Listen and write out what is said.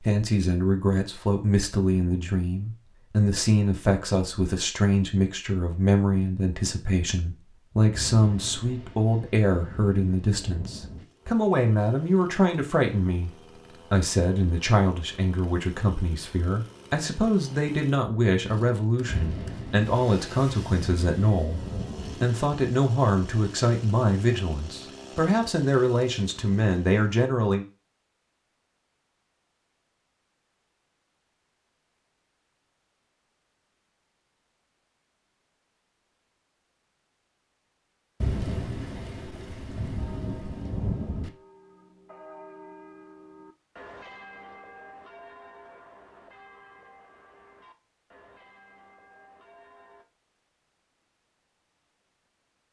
Fancies and regrets float mistily in the dream, and the scene affects us with a strange mixture of memory and anticipation, like some sweet old air heard in the distance. "Come away, madam, you are trying to frighten me," I said in the childish anger which accompanies fear. I suppose they did not wish a revolution and all its consequences at Knowle, and thought it no harm to excite my vigilance. Perhaps in their relations to men they are generally